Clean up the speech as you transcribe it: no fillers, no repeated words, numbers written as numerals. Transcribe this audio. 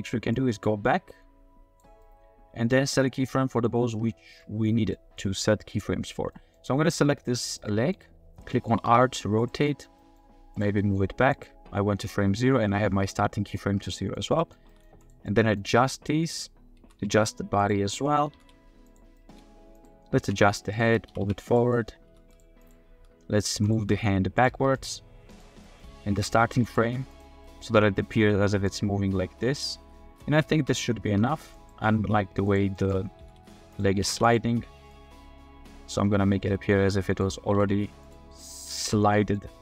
Next we can do is go back and then set a keyframe for the bows which we needed to set keyframes for. So I'm going to select this leg, click on R to rotate, maybe move it back. I went to frame 0 and I have my starting keyframe to 0 as well. And then adjust these, adjust the body as well. Let's adjust the head, move it forward. Let's move the hand backwards in the starting frame so that it appears as if it's moving like this. And I think this should be enough. I like the way the leg is sliding. So I'm going to make it appear as if it was already slided